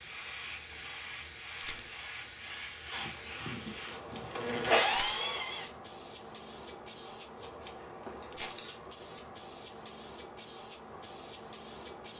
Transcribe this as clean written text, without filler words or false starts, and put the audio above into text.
(no speech)